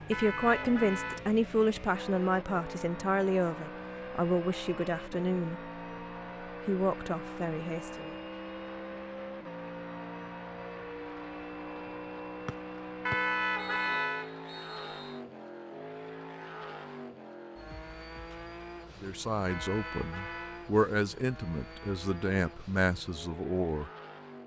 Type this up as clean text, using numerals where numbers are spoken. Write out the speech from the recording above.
If you're quite convinced that any foolish passion on my part is entirely over, I will wish you good afternoon." He walked off very hastily. Their sides open were as intimate as the damp masses of ore.